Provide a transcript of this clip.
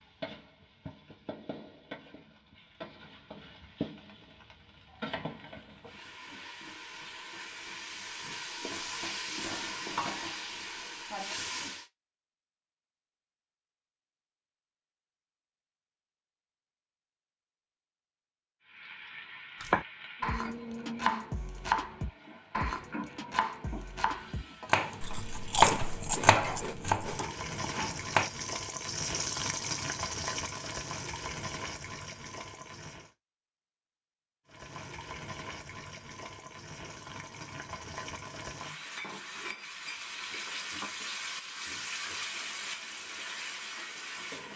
(no speech)